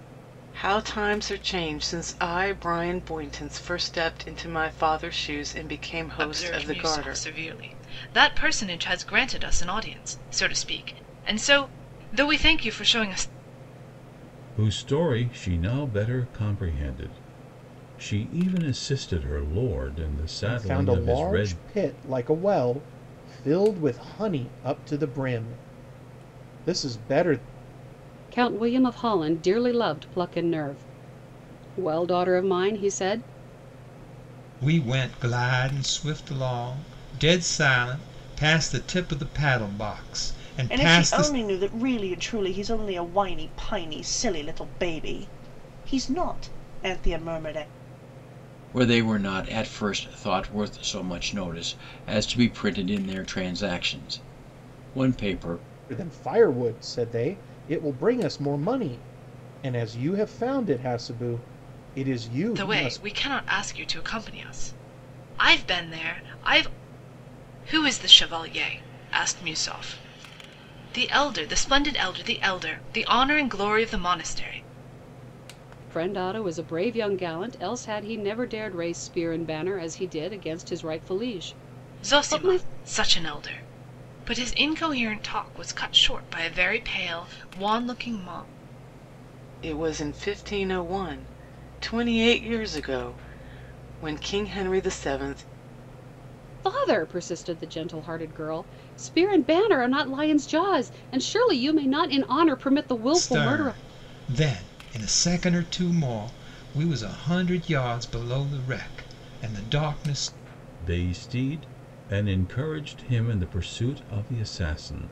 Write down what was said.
How times are changed since I, Bryan Bowntance, first stepped into my father's shoes and became host of the Garter. Severely. That personage has granted us an audience, so to speak, and so, though we thank you for showing us... Whose story she now better comprehended. She even assisted her lord in the saddling of his red... found a large pit like a well, filled with honey up to the brim. This is better... Count William of Holland dearly loved pluck and nerve. "Well, daughter of mine," he said. We went gliding swift along, dead silent, past the tip of the paddle box, and past if she only knew that really and truly he's only a whiny, piney, silly little baby. He's not, Anthea murmured. Where they were not at first thought worth so much notice as to be printed in their transactions. One paper... "Than firewood," said they. "It will bring us more money. And as you have found it, Hassebu, it is you who must..." "We cannot ask you to accompany us. I've been there. Who is the Chevalier?" asked Miusov. "The elder, the splendid elder, the honor and glory of the monastery." Friend Otto is a brave young gallant, else had he never dared raise spear and banner as he did against his rightful liege. Zosima, such an elder. But his incoherent talk was cut short by a very pale, wan-looking monk. It was in 1501, 28 years ago, when King Henry VII... "Father," persisted the gentle-hearted girl, "spear and banner are not lion's jaws, and surely you may not in honor permit the willful murder of..." Then, in a second or two more, we was 100 yards below the wreck, and the darkness... They steed and encouraged him in the pursuit of the assassin.